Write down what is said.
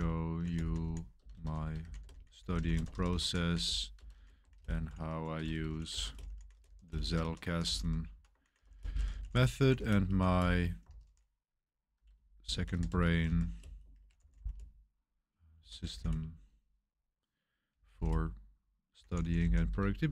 show you my studying process and how I use the Zettelkasten method and my second brain system for studying and productivity.